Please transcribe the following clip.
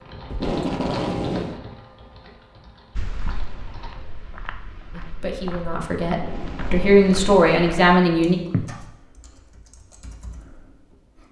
But he will not forget. After hearing the story and examining